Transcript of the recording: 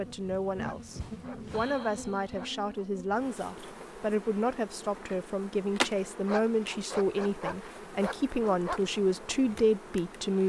but to no one else. One of us might have shouted his lungs out, but it would not have stopped her from giving chase the moment she saw anything, and keeping on till she was too dead beat to move.